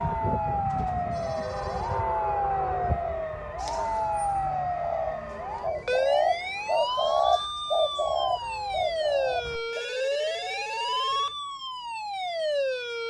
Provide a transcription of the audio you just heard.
(no speech)